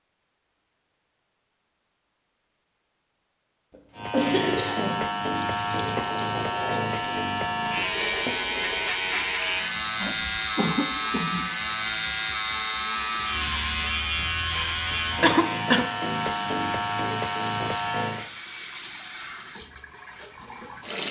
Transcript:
(no speech)